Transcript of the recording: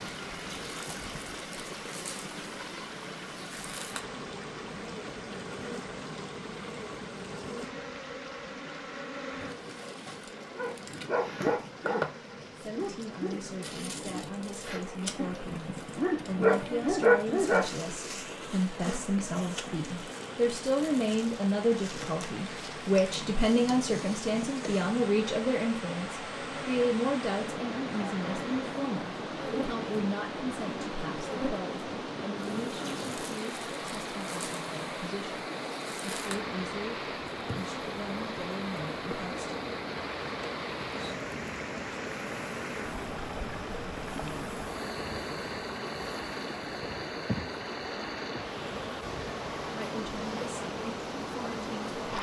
On his face in the Philippines, and wealthy Australian specialists confessed themselves beaten. There still remained another difficulty, which, depending on circumstances beyond the reach of their influence, created more doubts and uneasiness than the former. The Count would not consent to pass the vote, and the Venetians refused to accept their position. He stayed easily and should run day and night without stopping.